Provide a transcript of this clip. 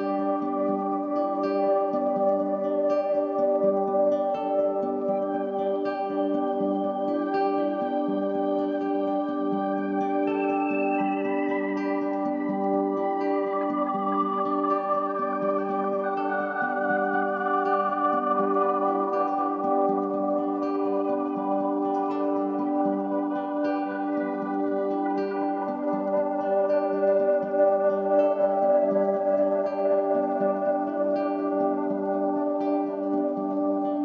(no speech)